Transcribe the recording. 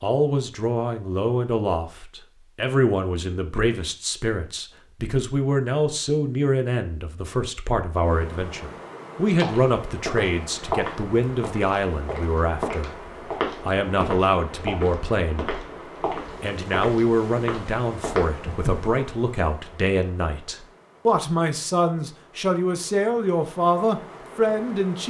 All was drawing low and aloft. Everyone was in the bravest spirits, because we were now so near an end of the first part of our adventure. We had run up the trades to get the wind of the island we were after. I am not allowed to be more plain. And now we were running down for it with a bright lookout day and night. What, my sons, shall you assail your father, friend, and chief?